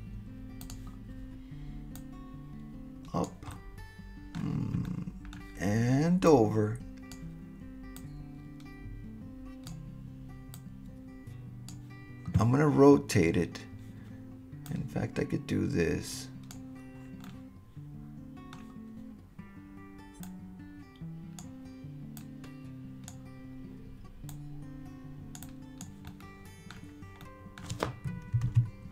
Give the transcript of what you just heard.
Up and over. I'm going to rotate it. In fact, I could do this.